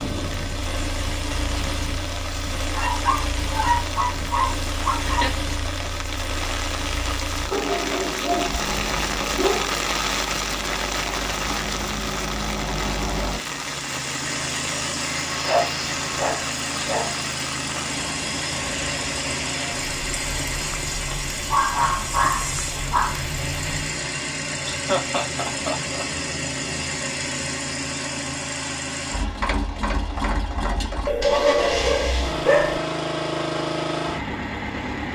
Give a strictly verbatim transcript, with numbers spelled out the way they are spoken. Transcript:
(no speech)